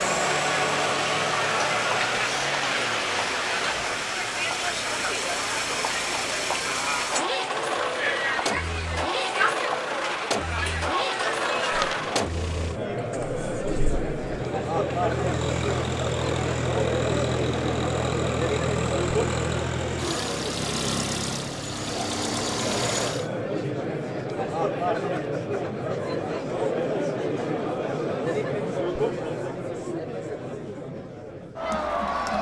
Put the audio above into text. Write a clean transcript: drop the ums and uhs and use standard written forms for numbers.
(no speech)